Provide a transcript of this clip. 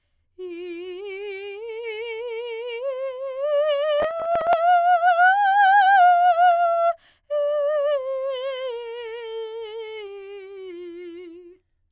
(no speech)